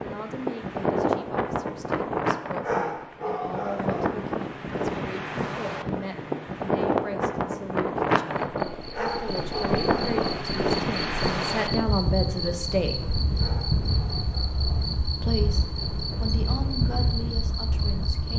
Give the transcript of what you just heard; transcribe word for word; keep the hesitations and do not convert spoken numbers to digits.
Another main point is chief officers take their support role, and although not to the king, as believed before, and that they embraced and saluted each other. After which Gharib hurried to his tents and sat down on beds of estate. Place. When the ungodliest utterance came